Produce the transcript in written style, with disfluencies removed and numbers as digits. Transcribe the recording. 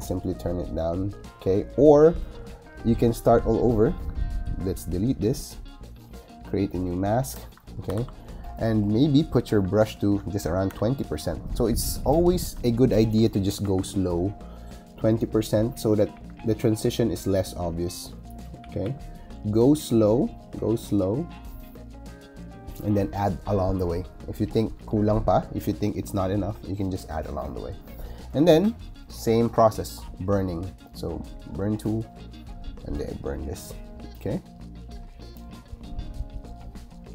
simply turn it down. Okay, or you can start all over. Let's delete this, create a new mask. Okay, and maybe put your brush to just around 20%. So it's always a good idea to just go slow, 20%, so that the transition is less obvious. Okay, go slow, and then add along the way. If you think kulang pa, if you think it's not enough, you can just add along the way. And then same process, burning. So burn tool, and then burn this. Okay,